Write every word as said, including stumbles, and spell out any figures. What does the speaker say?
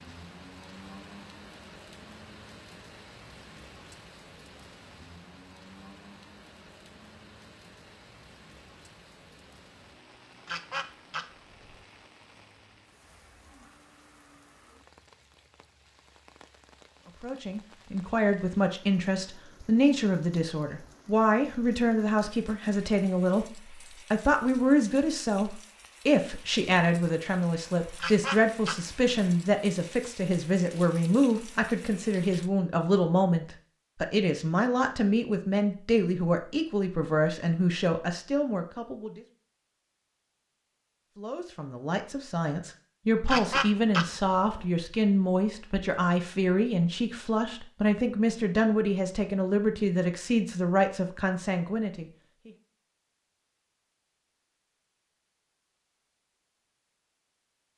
Approaching, inquired with much interest the nature of the disorder. Why, returned the housekeeper, hesitating a little. I thought we were as good as so. If, she added with a tremulous lip, this dreadful suspicion that is affixed to his visit were removed, I could consider his wound of little moment. But it is my lot to meet with men daily who are equally perverse and who show a still more culpable disorder. Flows from the lights of science. Your pulse even and soft, your skin moist, but your eye fiery and cheek flushed. But I think Mister Dunwoody has taken a liberty that exceeds the rights of consanguinity. He...